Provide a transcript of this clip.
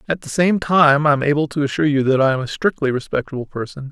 At the same time, I'm able to assure you that I am a strictly respectable person.